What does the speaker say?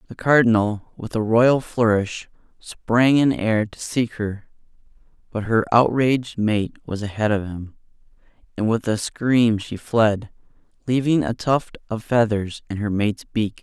The cardinal, with a royal flourish, sprang in air to seek her, but her outraged mate was ahead of him, and with a scream she fled, leaving a tuft of feathers in her mate's beak.